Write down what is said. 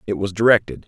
It was directed